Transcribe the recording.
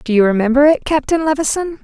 Do you remember it, Captain Levison?